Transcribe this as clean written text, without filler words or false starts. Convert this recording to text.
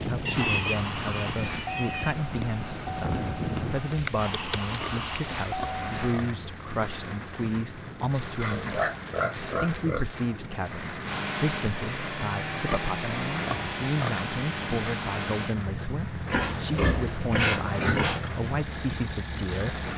have 2 a.m., however, he was sat in Behance's side. President Barbicane looked at his house, bruised, crushed, and squeezed almost to a magnet. He distinctly perceived caverns, frequented by hippopotami, green mountains bordered by golden lacework, sheep with horns of ivory, a white species of deer,